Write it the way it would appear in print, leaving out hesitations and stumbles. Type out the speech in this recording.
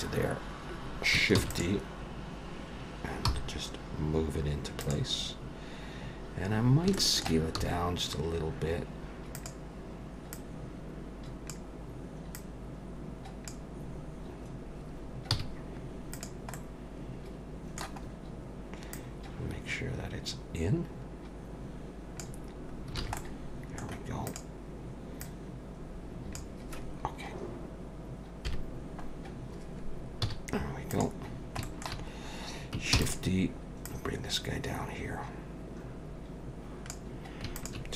to there. Shift D and just move it into place. And I might scale it down just a little bit. Make sure that it's in. There we go. Okay. There we go. Shift D, bring this guy down here.